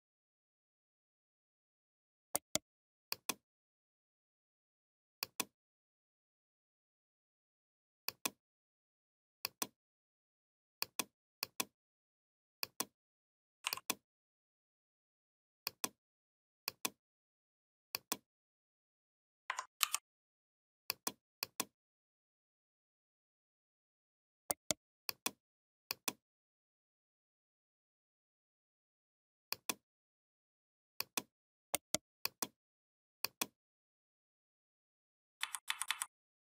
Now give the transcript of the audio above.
(no speech)